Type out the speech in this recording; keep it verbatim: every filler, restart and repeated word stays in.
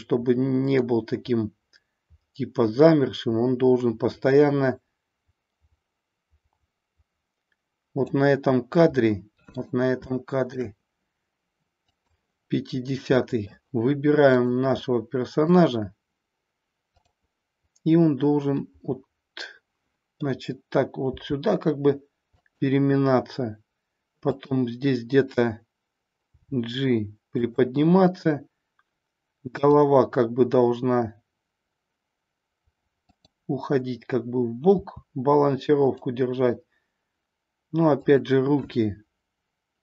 чтобы не был таким типа замершим, он должен постоянно вот на этом кадре, вот на этом кадре пятидесятый выбираем нашего персонажа, и он должен вот, значит, так вот сюда как бы переминаться, потом здесь где-то G приподниматься, голова как бы должна уходить как бы в бок, балансировку держать. Но опять же руки